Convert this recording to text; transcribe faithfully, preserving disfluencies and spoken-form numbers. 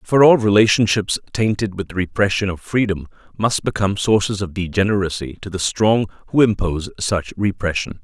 For all relationships tainted with repression of freedom must become sources of degeneracy to the strong who impose such repression.